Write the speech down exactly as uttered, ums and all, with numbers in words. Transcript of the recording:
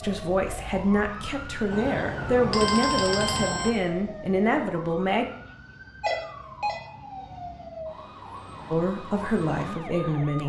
Esther's voice had not kept her there. There would nevertheless have been an inevitable mag of her life of ignominy.